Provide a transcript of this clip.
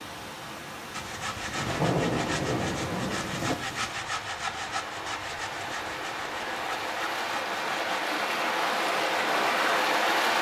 (no speech)